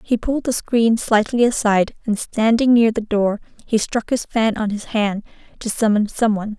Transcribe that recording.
He pulled the screen slightly aside, and standing near the door, he struck his fan on his hand to summon someone.